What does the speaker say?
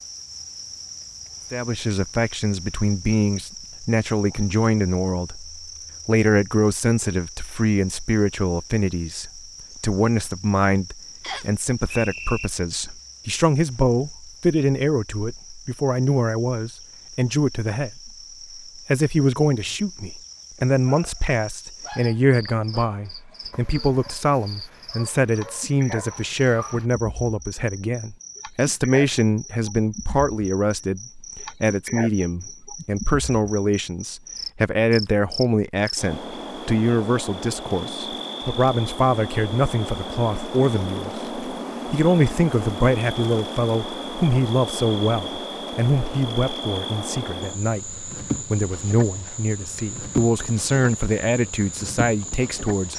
establishes affections between beings naturally conjoined in the world. Later it grows sensitive to free and spiritual affinities, to oneness of mind and sympathetic purposes. He strung his bow, fitted an arrow to it before I knew where I was, and drew it to the head, as if he was going to shoot me. And then months passed, and a year had gone by, and people looked solemn and said that it seemed as if the sheriff would never hold up his head again. Estimation has been partly arrested at its medium, and personal relations have added their homely accent to universal discourse. But Robin's father cared nothing for the cloth or the mules. He could only think of the bright, happy little fellow whom he loved so well, and whom he wept for in secret at night, when there was no one near to see. He was concerned for the attitude society takes towards